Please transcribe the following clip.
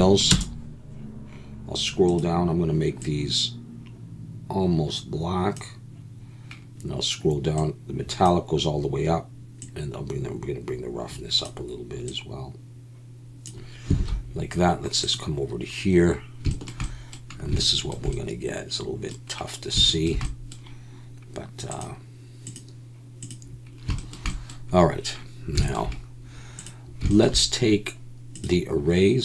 I'll scroll down. I'm going to make these almost black, and I'll scroll down. The metallic goes all the way up, and I'm going to bring the roughness up a little bit as well, like that. Let's just come over to here, and this is what we're going to get. It's a little bit tough to see, but all right. Now let's take the arrays.